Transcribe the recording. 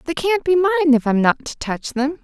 They can't be mine if I'm not to touch them.